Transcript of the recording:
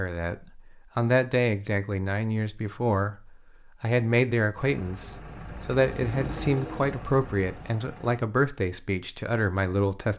that, on that day exactly 9 years before, I had made their acquaintance, so that it had seemed quite appropriate and like a birthday speech to utter my little testimony.